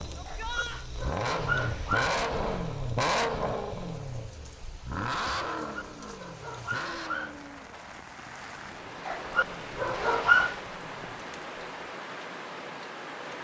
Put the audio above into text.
(no speech)